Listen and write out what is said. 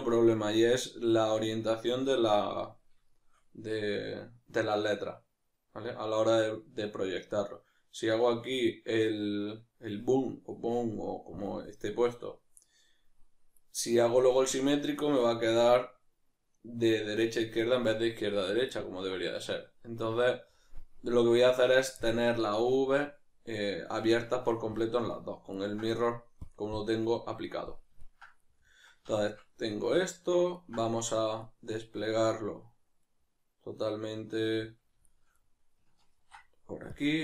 problema y es la orientación de las letras, ¿vale? A la hora de proyectarlo. Si hago aquí el boom o boom o como esté puesto, si hago luego el simétrico me va a quedar de derecha a izquierda en vez de izquierda a derecha, como debería de ser. Entonces lo que voy a hacer es tener la V abiertas por completo en las dos, con el mirror como lo tengo aplicado. Entonces tengo esto, vamos a desplegarlo totalmente por aquí.